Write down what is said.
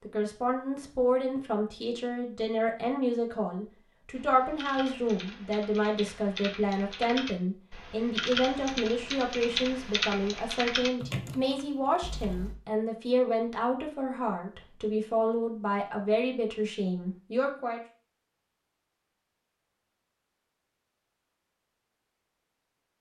The correspondents poured in from theatre, dinner and music hall to Torpenhow's room that they might discuss their plan of campaign in the event of military operations becoming a certainty. Maisie watched him, and the fear went out of her heart, to be followed by a very bitter shame. "You're quite..."